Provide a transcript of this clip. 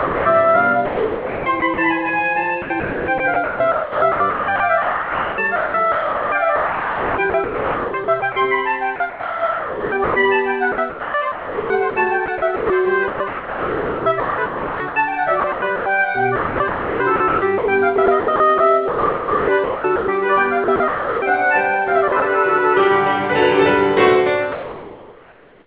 (no speech)